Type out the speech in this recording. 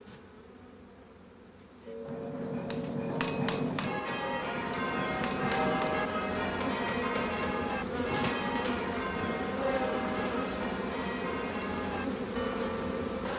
(no speech)